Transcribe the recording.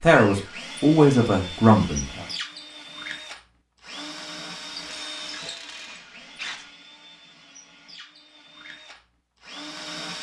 Tara was always of a grumbling type.